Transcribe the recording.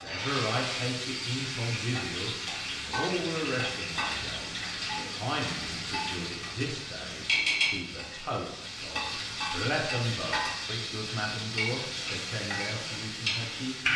Her right takes it in from video all the restaurants go. I mean, at this day, keep a toast of let them both. Pretty good, Madam Gore. They came down so we can have tea.